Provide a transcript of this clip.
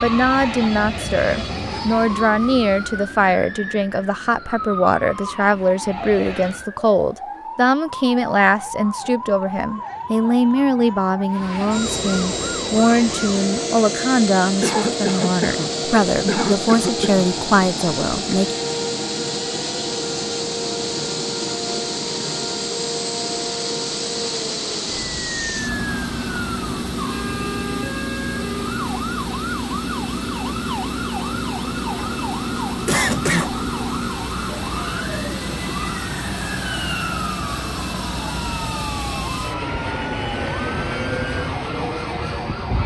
But Nod did not stir, nor draw near to the fire to drink of the hot pepper water the travelers had brewed against the cold. Thumb came at last and stooped over him. They lay merrily bobbing in a long swing, worn to an olakanda on the swift-running water. Brother, the force of charity quiets our will. Make